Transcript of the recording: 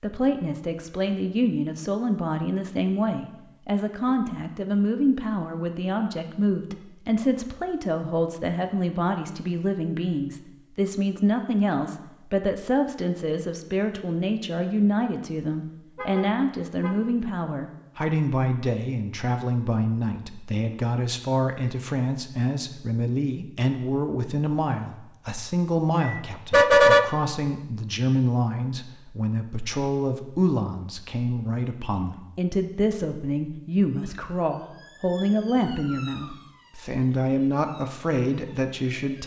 The Platonists explained the union of soul and body in the same way, as the contact of a moving power with the object moved. And since Plato holds the heavenly bodies to be living beings, this means nothing else but that substances of spiritual nature are united to them, and act as their moving power. Hiding by day and traveling by night, they had got as far into France as Remilly, and were within a single mile, Captain, of crossing the German lines, when a patrol of Uhlans came right upon them. Into this opening you must crawl, holding a lamp in your mouth. And I am not afraid that you should